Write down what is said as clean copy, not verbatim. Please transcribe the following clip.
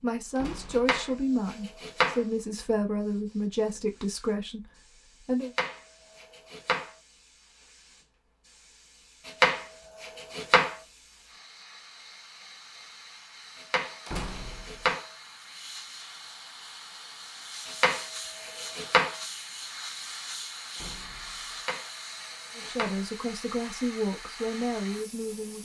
"My son's choice shall be mine," said Mrs. Fairbrother with majestic discretion, and shadows across the grassy walks where Mary was moving with